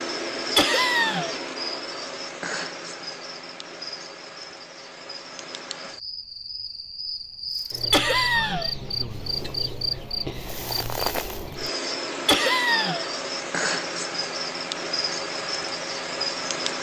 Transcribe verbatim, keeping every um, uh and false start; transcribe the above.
(no speech)